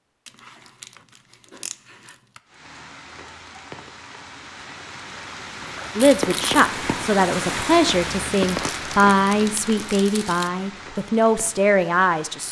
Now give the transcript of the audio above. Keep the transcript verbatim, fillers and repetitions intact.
Lids would shut so that it was a pleasure to sing "Bye, sweet baby, bye," with no staring eyes, just